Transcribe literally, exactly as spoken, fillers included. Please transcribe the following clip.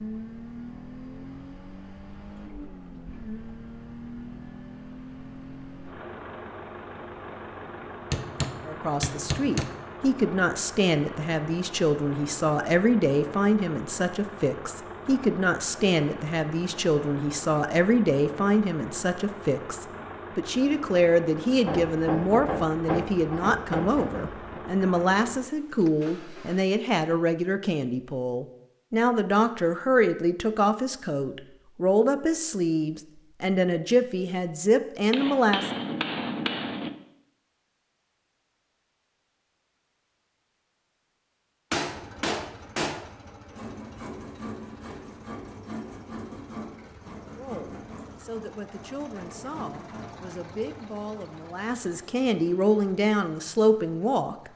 Across the street. He could not stand it to have these children he saw every day find him in such a fix. He could not stand it to have these children he saw every day find him in such a fix. But she declared that he had given them more fun than if he had not come over, and the molasses had cooled, and they had had a regular candy pull. Now the doctor hurriedly took off his coat, rolled up his sleeves, and in a jiffy had Zip and the molasses so that what the children saw was a big ball of molasses candy rolling down the sloping walk,